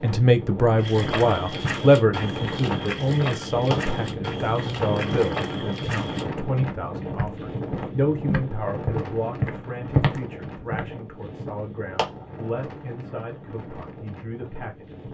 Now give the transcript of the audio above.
and to make the bribe worthwhile, Leverett had concluded that only a solid packet of $1,000 bills would count for a $20,000 offering. No human power could have blocked the frantic creature thrashing towards solid ground. Left inside coat pocket, he drew the packet